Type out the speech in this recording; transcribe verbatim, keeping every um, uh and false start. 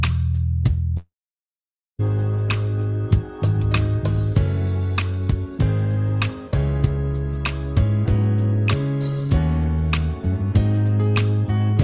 (no speech)